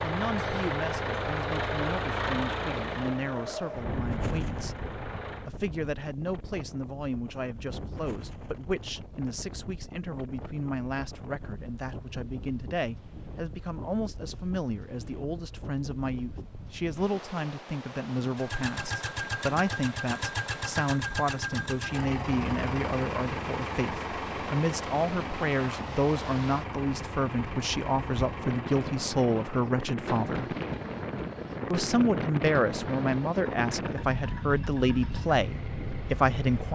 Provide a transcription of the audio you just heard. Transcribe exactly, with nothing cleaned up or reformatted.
A non-P U mascot brings me to another strange figure in the narrow circle of my acquaintance. A figure that had no place in the volume which I have just closed, but which, in the six weeks' interval between my last record and that which I begin to day, has become almost as familiar as the oldest friends of my youth. She has little time to think of that miserable past, but I think that, sound Protestant though she may be in every other article of faith, amidst all her prayers those are not the least fervent which she offers up for the guilty soul of her wretched father. I was somewhat embarrassed when my mother asked if I had heard the lady play, if I had inquired